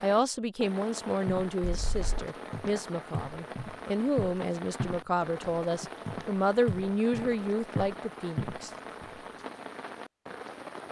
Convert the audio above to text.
I also became once more known to his sister, Miss Micawber, in whom, as Mr. Micawber told us, her mother renewed her youth like the phoenix.